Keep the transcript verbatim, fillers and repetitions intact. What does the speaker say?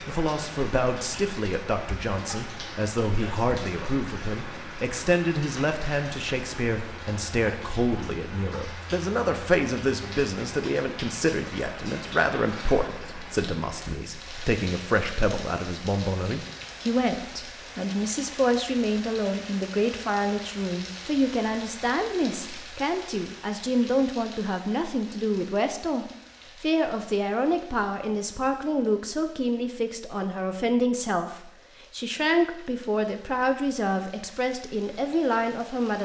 The philosopher bowed stiffly at Doctor Johnson, as though he hardly approved of him, extended his left hand to Shakespeare, and stared coldly at Nero. "There's another phase of this business that we haven't considered yet, and it's rather important," said Demosthenes, taking a fresh pebble out of his bonbonnerie. He went, and Missus Boyce remained alone in the great firelit room. "For you can understand, miss, can't you, as Jim don't want to have nothing to do with Westall." Fear of the ironic power in the sparkling look so keenly fixed on her offending self. She shrank before the proud reserve expressed in every line of her mother's